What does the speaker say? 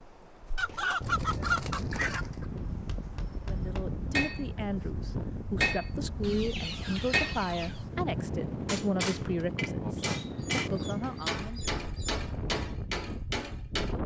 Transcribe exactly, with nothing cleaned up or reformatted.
When little Timothy Andrews, who swept the school and kindled the fire, annexed it as one of his prerequisites. Books on her arm and